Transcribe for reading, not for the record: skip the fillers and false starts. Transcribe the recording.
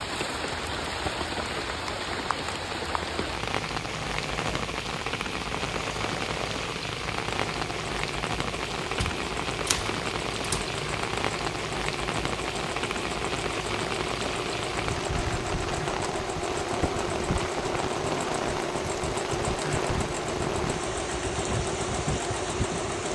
(no speech)